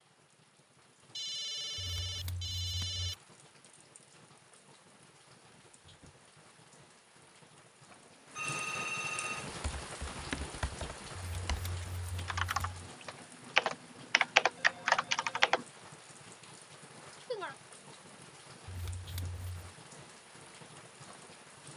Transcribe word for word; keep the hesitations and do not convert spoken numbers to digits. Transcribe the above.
(no speech)